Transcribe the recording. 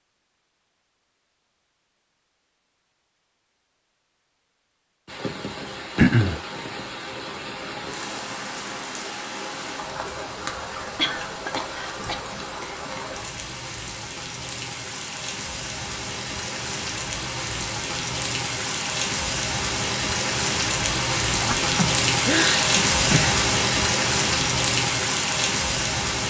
(no speech)